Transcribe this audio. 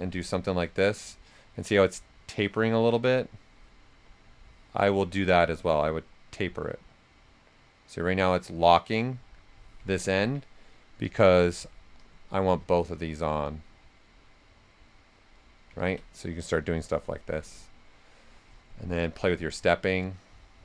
and do something like this, and see how it's tapering a little bit, I will do that as well. I would taper it. So right now it's locking this end because I want both of these on. Right? So you can start doing stuff like this. And then play with your stepping.